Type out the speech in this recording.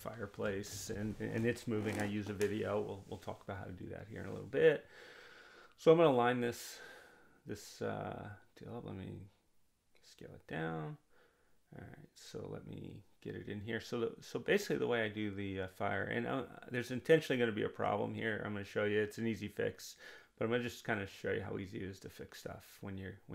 fireplace and it's moving. I use a video. We'll talk about how to do that here in a little bit. So I'm going to line this deal up. Let me scale it down. All right, so let me get it in here. So basically the way I do the fire, and there's intentionally going to be a problem here. I'm going to show you. It's an easy fix, but I'm going to just kind of show you how easy it is to fix stuff when you're